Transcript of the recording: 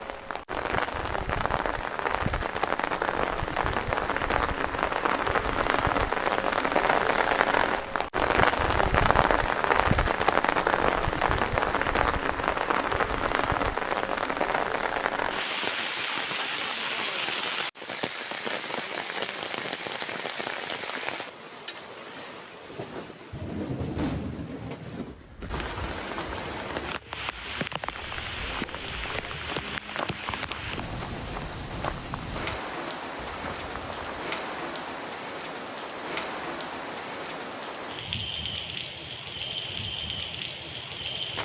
(no speech)